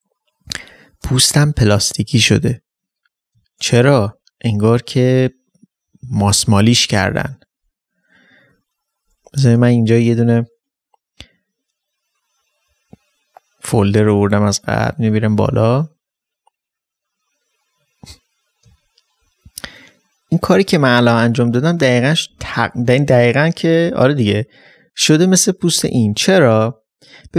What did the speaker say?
پوستم پلاستیکی شده. چرا؟ انگار که ماسمالیش کردن. مثلا من اینجا یه دونه فولدر رو بردم از قبل، میبیرم بالا. این کاری که من الان انجام دادم دقیقاً که آره دیگه شده مثل پوست این. چرا؟